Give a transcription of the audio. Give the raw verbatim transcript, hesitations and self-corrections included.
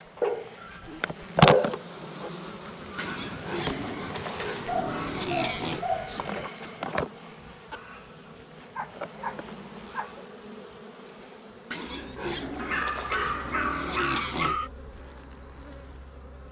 (no speech)